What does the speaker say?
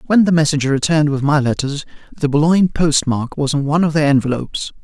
When the messenger returned with my letters, the Boulogne postmark was on one of their envelopes.